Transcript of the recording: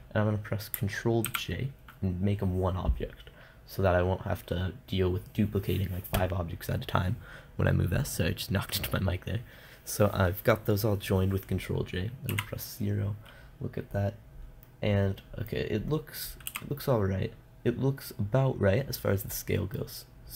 and I'm going to press Ctrl-J and make them one object, so that I won't have to deal with duplicating like 5 objects at a time when I move this. So I just knocked into my mic there. So I've got those all joined with Ctrl-J. Then press 0. Look at that, and okay, it looks all right. It looks about right as far as the scale goes.